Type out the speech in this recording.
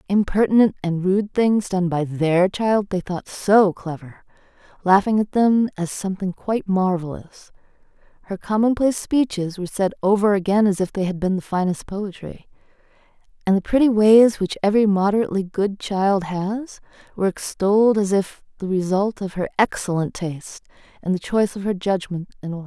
Impertinent and rude things done by their child they thought so clever, laughing at them as something quite marvelous. Her commonplace speeches were said over again as if they had been the finest poetry. And the pretty ways which every moderately good child has were extolled as if the result of her excellent taste and the choice of her judgment in